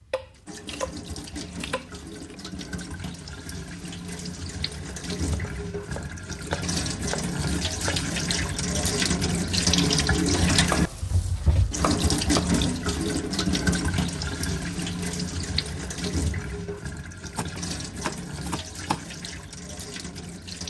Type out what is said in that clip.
(no speech)